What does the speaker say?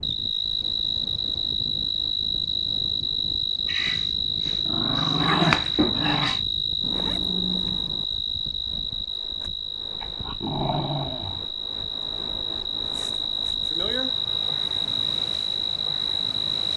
Familiar?